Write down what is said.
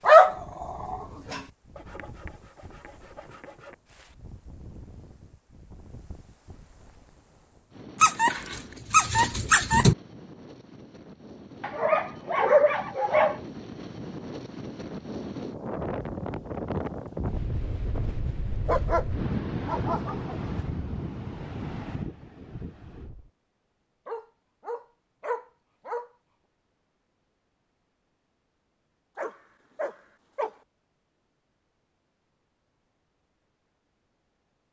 (no speech)